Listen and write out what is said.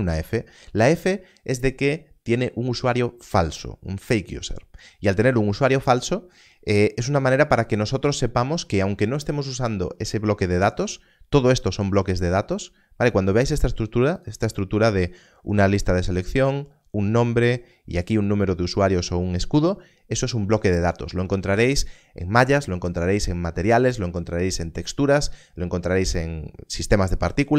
una F. La F es de que tiene un usuario falso, un fake user. Y al tener un usuario falso, es una manera para que nosotros sepamos que aunque no estemos usando ese bloque de datos, todo esto son bloques de datos, ¿vale? Cuando veáis esta estructura de una lista de selección, un nombre y aquí un número de usuarios o un escudo, eso es un bloque de datos. Lo encontraréis en mallas, lo encontraréis en materiales, lo encontraréis en texturas, lo encontraréis en sistemas de partículas.